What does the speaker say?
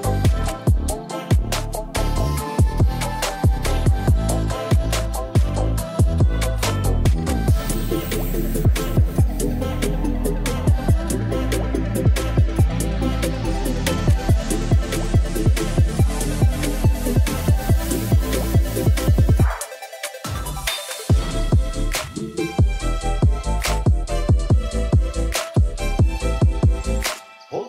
(no speech)